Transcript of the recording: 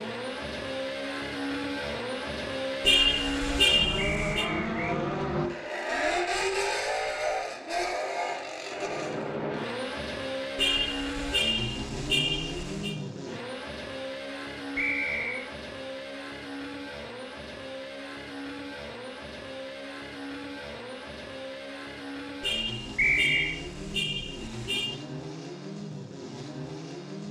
(no speech)